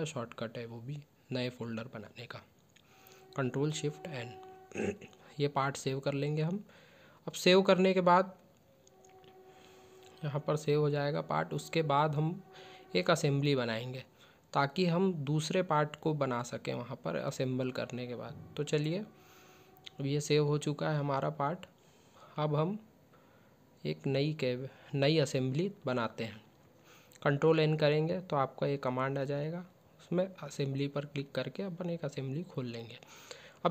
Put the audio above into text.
Shortcut है वो भी नए फोल्डर बनाने का, Ctrl+Shift+N। ये पार्ट सेव कर लेंगे हम। अब सेव करने के बाद यहाँ पर सेव हो जाएगा पार्ट। उसके बाद हम एक असेंबली बनाएंगे ताकि हम दूसरे पार्ट को बना सकें वहाँ पर असेंबल करने के बाद। तो चलिए, अब ये सेव हो चुका है हमारा पार्ट। अब हम एक नई असेंबली बनाते हैं। Ctrl+N करेंगे तो आपका ये कमांड आ जाएगा, उसमें असेंबली पर क्लिक करके अपन एक असेंबली खोल लेंगे।